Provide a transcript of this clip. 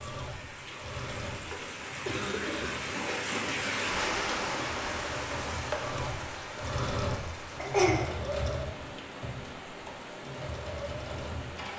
(no speech)